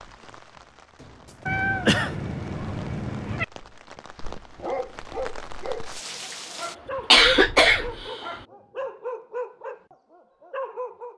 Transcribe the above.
(no speech)